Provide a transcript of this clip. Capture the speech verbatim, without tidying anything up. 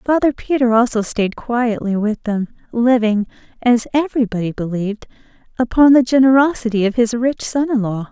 Father Peter also stayed quietly with them, living, as everybody believed, upon the generosity of his rich son-in-law.